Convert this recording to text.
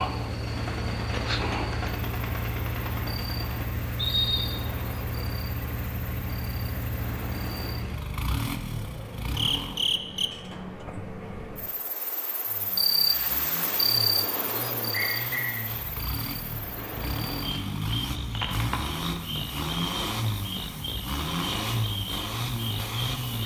(no speech)